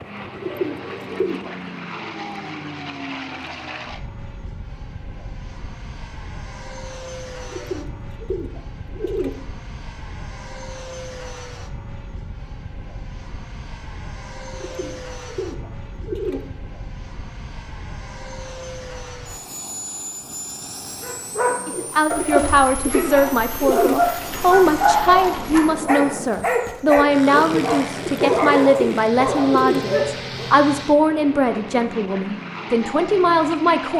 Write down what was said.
Out of your power to preserve my poor girl. Oh, my child, you must know, sir, though I am now reduced to get my living by letting lodgings, I was born and bred a gentlewoman. Within 20 miles of my court,